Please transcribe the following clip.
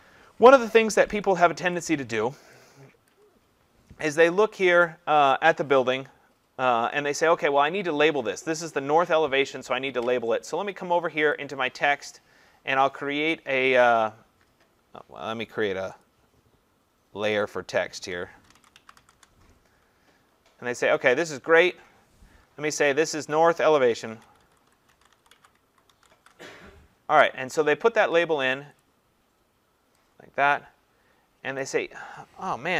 One of the things that people have a tendency to do is they look here at the building and they say, okay, well, I need to label this. This is the north elevation, so I need to label it. So let me come over here into my text, and I'll create a, well, let me create a layer for text here. And they say, okay, this is great. Let me say this is north elevation. All right, and so they put that label in like that, and they say, oh man,